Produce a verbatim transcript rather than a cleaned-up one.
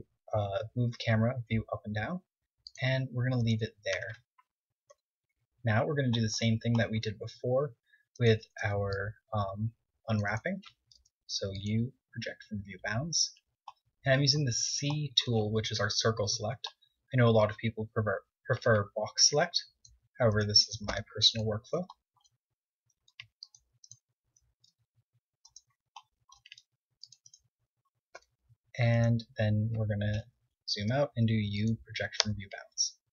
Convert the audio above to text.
uh, move camera view up and down, and we're going to leave it there. Now we're going to do the same thing that we did before with our um, unwrapping. So U, project from view bounds. And I'm using the C tool, which is our circle select. I know a lot of people prefer, prefer box select. However, this is my personal workflow. And then we're going to zoom out and do U, project from view bounds.